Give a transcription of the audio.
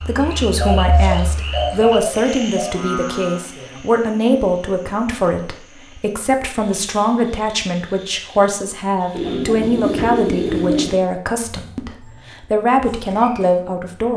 The gauchos whom I asked, though asserting this to be the case, were unable to account for it, except from the strong attachment which horses have to any locality to which they are accustomed. The rabbit cannot live out of doors.